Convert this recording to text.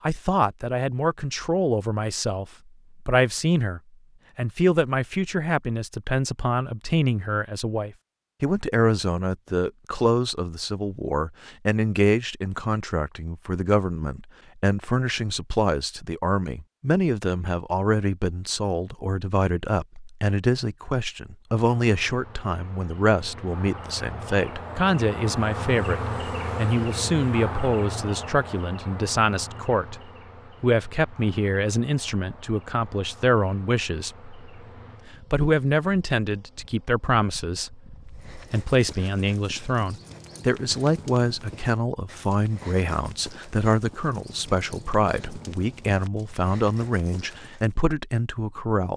I thought that I had more control over myself, but I have seen her, and feel that my future happiness depends upon obtaining her as a wife. He went to Arizona at the close of the Civil War and engaged in contracting for the government and furnishing supplies to the army. Many of them have already been sold or divided up, and it is a question of only a short time when the rest will meet the same fate. Conde is my favorite, and he will soon be opposed to this truculent and dishonest court, who have kept me here as an instrument to accomplish their own wishes, but who have never intended to keep their promises and place me on the English throne. There is likewise a kennel of fine greyhounds that are the colonel's special pride, a weak animal found on the range and put it into a corral